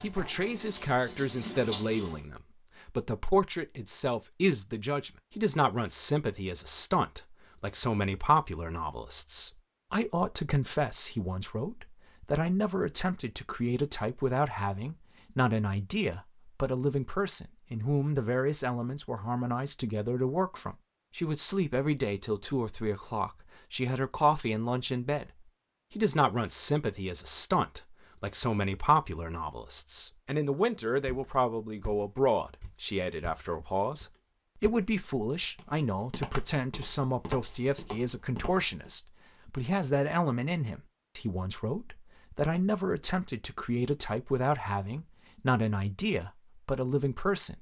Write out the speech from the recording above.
He portrays his characters instead of labeling them, but the portrait itself is the judgment. He does not run sympathy as a stunt, like so many popular novelists. "I ought to confess," he once wrote, "that I never attempted to create a type without having, not an idea, but a living person, in whom the various elements were harmonized together to work from. She would sleep every day till 2 or 3 o'clock. She had her coffee and lunch in bed." He does not run sympathy as a stunt, like so many popular novelists. "And in the winter they will probably go abroad," she added after a pause. "It would be foolish, I know, to pretend to sum up Dostoevsky as a contortionist, but he has that element in him." He once wrote, "that I never attempted to create a type without having, not an idea, but a living person,